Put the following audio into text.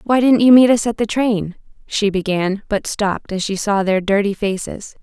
"Why didn't you meet us at the train?" she began, but stopped as she saw their dirty faces.